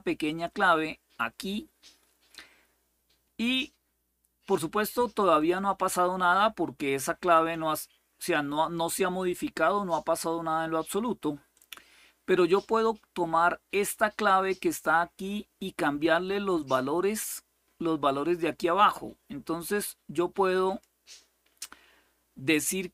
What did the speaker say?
pequeña clave aquí. Y por supuesto todavía no ha pasado nada porque esa clave no se ha modificado, no ha pasado nada en lo absoluto. Pero yo puedo tomar esta clave que está aquí y cambiarle los valores de aquí abajo. Entonces yo puedo decir